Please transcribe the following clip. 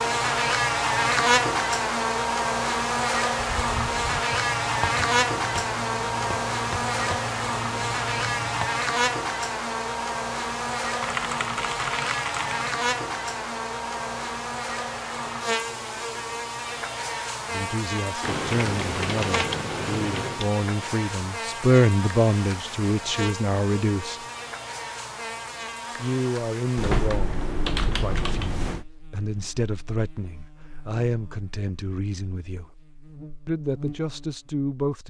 Enthusiastic journey of another, who, born in freedom, spurned the bondage to which she was now reduced. You are in the wrong, replied the fiend, and instead of threatening, I am content to reason with you. That the justice due both to